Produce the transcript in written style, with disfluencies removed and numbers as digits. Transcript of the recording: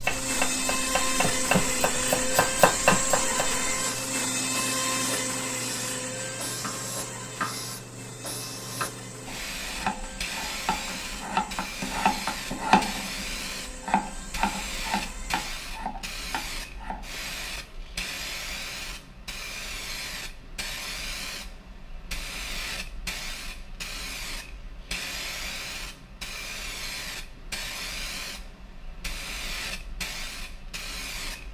(no speech)